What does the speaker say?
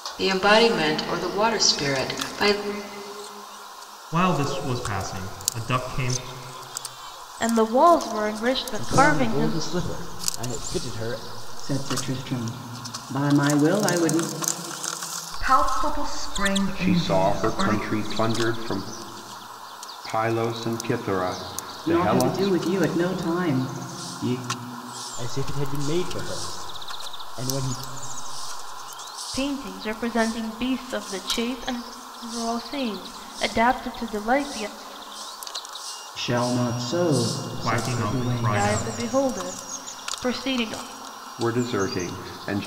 the embodiment or the water spirit by... While this was passing, a duck came... And the walls were enriched with carvings. It was a slipper, and it fitted her, said Sir Tristram. By my will I wouldn't. Palpable spring. She saw her country plundered from Pylos and Kythera. The Hellas had to do with you at no time. As if it had been made for her. And when he... Paintings representing beasts of the chase and rural scenes, adapted to delight the... Shall not so, quacking up the eye of the beholder, proceeding on. Were deserting, and